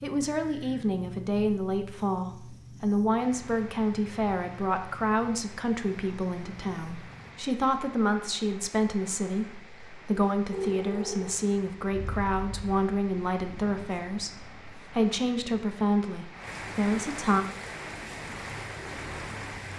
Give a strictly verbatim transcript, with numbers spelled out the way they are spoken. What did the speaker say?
It was early evening of a day in the late fall, and the Winesburg County Fair had brought crowds of country people into town. She thought that the months she had spent in the city, the going to theaters and the seeing of great crowds wandering in lighted thoroughfares, had changed her profoundly. There was a time